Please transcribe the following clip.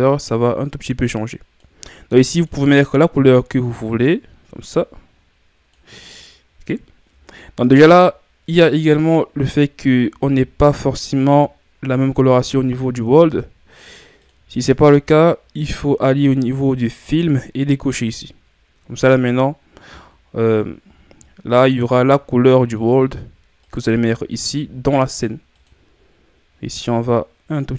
Alors, ça va un tout petit peu changer. Donc ici, vous pouvez mettre la couleur que vous voulez, comme ça. Ok. Donc déjà là, il y a également le fait qu'on n'ait pas forcément la même coloration au niveau du world. Si ce n'est pas le cas, il faut aller au niveau du film et décocher ici. Comme ça là maintenant, là il y aura la couleur du world que vous allez mettre ici dans la scène. Et si on va un tout